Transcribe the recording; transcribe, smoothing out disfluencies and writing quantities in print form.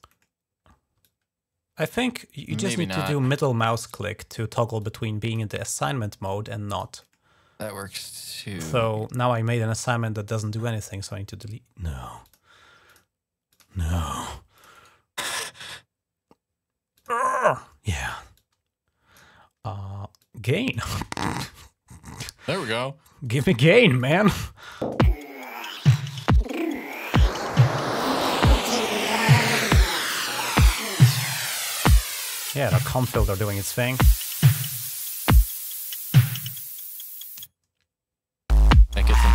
I think you just need to do middle mouse click to toggle between being in the assignment mode and not. That works too. So now I made an assignment that doesn't do anything, so I need to delete. No. Yeah. Gain. There we go. Give me gain, man. Yeah, the comp filter doing its thing.